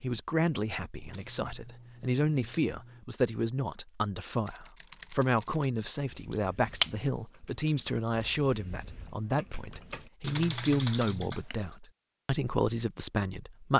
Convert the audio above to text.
He was grandly happy and excited, and his only fear was that he was not under fire. From our coign of safety with our backs to the hill, the teamster and I assured him that, on that point, he need feel no morbid doubt. The fighting qualities of the Spaniard,